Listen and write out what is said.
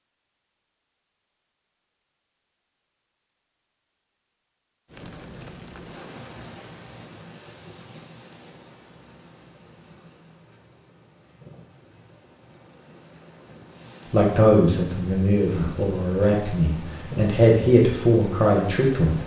like those at the Minerva or Arachne, and had heretofore cried treacle,